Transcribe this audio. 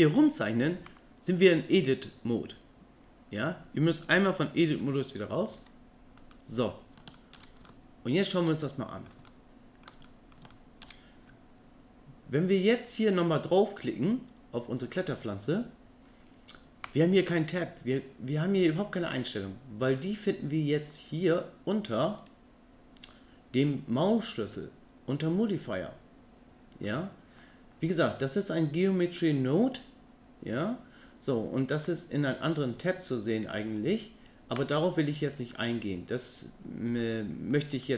Hier rumzeichnen, sind wir in Edit-Mode. Ja, ihr müsst einmal von Edit-Modus wieder raus. So. Und jetzt schauen wir uns das mal an. Wenn wir jetzt hier nochmal draufklicken auf unsere Kletterpflanze, wir haben hier keinen Tab, wir haben hier überhaupt keine Einstellung, weil die finden wir jetzt hier unter dem Mausschlüssel, unter Modifier. Ja, wie gesagt, das ist ein Geometry Node, ja, so, und das ist in einem anderen Tab zu sehen eigentlich, aber darauf will ich jetzt nicht eingehen, das möchte ich jetzt